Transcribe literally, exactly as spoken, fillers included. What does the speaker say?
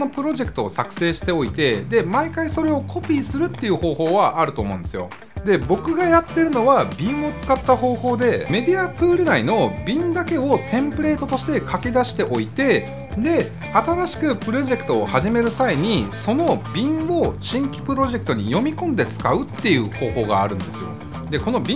のプロジェクトを作成しておいて、で毎回それをコピーするっていう方法はあると思うんですよ。で僕がやってるのは瓶を使った方法で、メディアプール内の瓶だけをテンプレートとして書き出しておいて、で新しくプロジェクトを始める際にその瓶を新規プロジェクトに読み込んで使うっていう方法があるんですよ。でこの瓶